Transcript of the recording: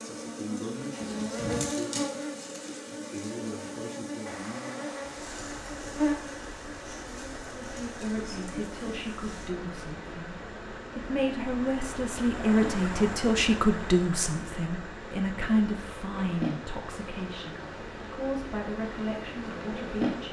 It made her restlessly irritated till she could do something in a kind of fine intoxication caused by the recollection of what had been